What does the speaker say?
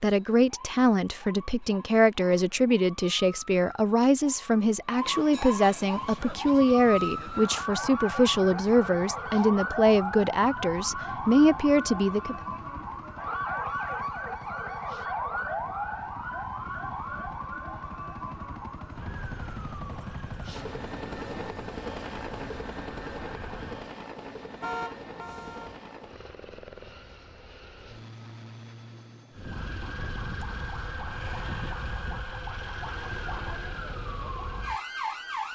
that a great talent for depicting character is attributed to Shakespeare arises from his actually possessing a peculiarity which for superficial observers, and in the play of good actors, may appear to be the